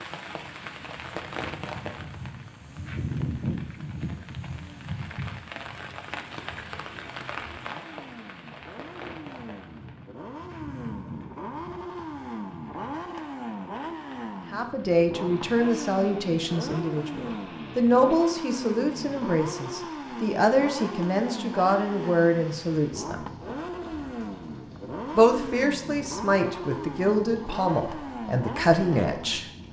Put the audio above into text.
Half a day to return the salutations individually. The nobles he salutes and embraces. The others he commends to God in a word and salutes them. Both fiercely smite with the gilded pommel and the cutting edge.